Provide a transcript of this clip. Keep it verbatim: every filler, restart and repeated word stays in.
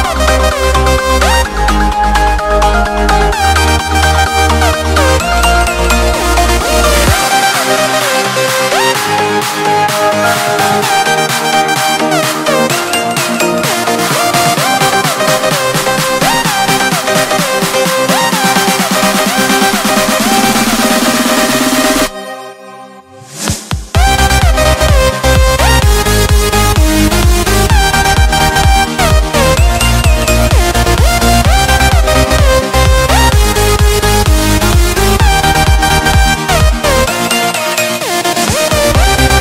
(no speech)